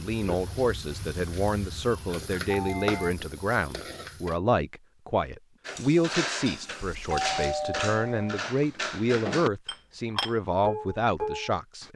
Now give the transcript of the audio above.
lean old horses that had worn the circle of their daily labor into the ground were alike quiet. Wheels had ceased for a short space to turn, and the great wheel of earth seemed to revolve without the shocks